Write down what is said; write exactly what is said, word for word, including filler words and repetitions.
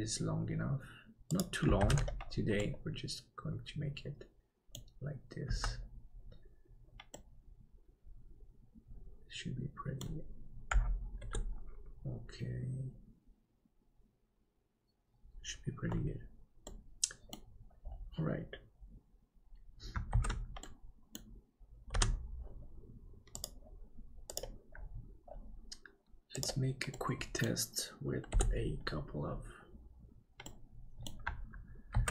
is long enough, not too long. Today we're just going to make it like this. Should be pretty okay. Should be pretty good. All right. Let's make a quick test with a couple of